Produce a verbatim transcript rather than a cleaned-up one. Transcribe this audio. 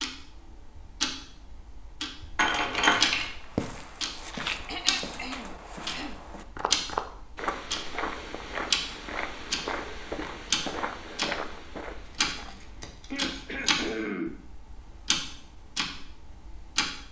(no speech)